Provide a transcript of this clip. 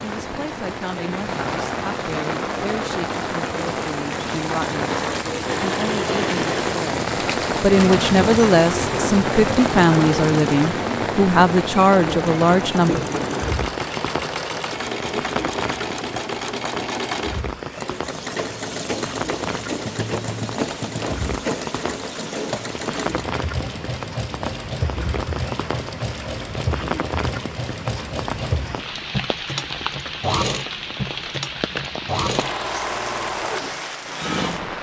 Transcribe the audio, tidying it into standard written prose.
In this place I found a mud house, half buried, bare sheets and full of weeds and rottenness, and only 8 natives alive, but in which nevertheless some 50 families are living, who have the charge of a large number